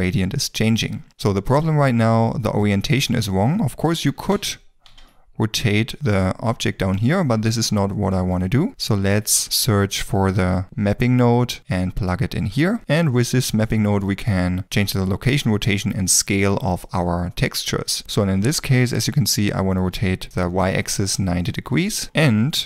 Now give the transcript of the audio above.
gradient is changing. So the problem right now, the orientation is wrong. Of course, you could rotate the object down here, but this is not what I want to do. So let's search for the mapping node and plug it in here. And with this mapping node, we can change the location, rotation, and scale of our textures. So in this case, as you can see, I want to rotate the y-axis 90 degrees. And